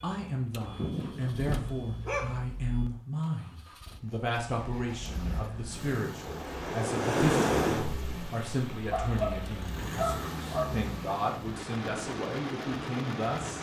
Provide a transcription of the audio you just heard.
I am thine, and therefore I am mine. The vast operation of the spiritual, as of the physical, are simply a turning it into. Then God would send us away if we came thus